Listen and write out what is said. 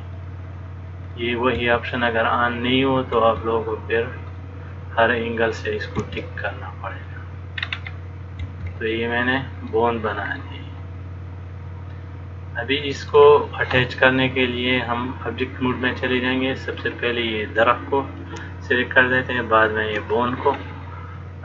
ये वही ऑप्शन अगर ऑन नहीं हो तो आप लोगों को फिर हर एंगल से इसको टिक करना पड़ेगा। तो ये मैंने बोन बना दी। अभी इसको अटैच करने के लिए हम ऑब्जेक्ट मोड में चले जाएंगे। सबसे पहले ये दरख्त को सिलेक्ट कर देते हैं, बाद में ये बोन को।